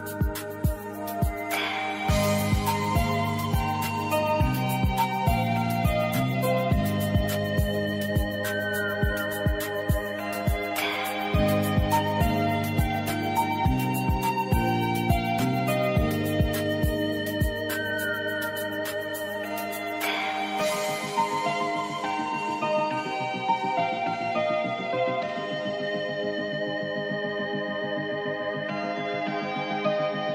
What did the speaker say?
(no speech)